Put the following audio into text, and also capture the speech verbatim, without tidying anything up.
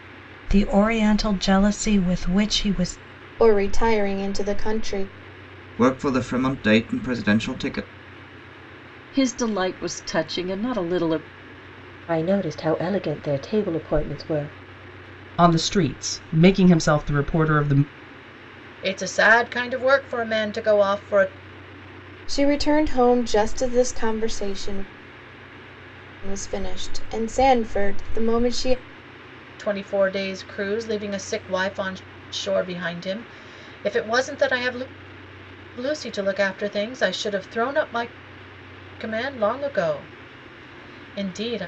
the Oriental jealousy with which he was, or retiring into the country, work for the Fremont Dayton presidential ticket. His delight was touching and not a little of... I noticed how elegant their table appointments were. On the streets, making himself the reporter of the... It's a sad kind of work for a man to go off for a... She returned home just as this conversation was finished, and Sanford, the moment she... twenty-four days cruise, leaving a sick wife on shore behind him. If it wasn't that I have Lu- Lucy to look after things, I should have thrown up my command long ago. Indeed,